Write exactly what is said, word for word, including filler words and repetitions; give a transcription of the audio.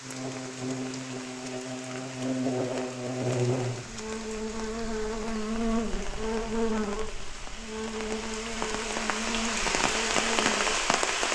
(no speech)